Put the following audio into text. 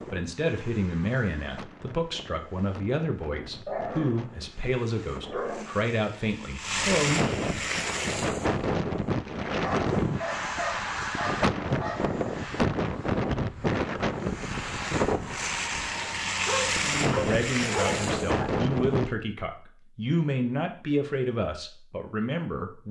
But instead of hitting the marionette, the book struck one of the other boys, who, as pale as a ghost, cried out faintly, "Oh!" Bragging about himself, "You little turkey cock, you may not be afraid of us, but remember,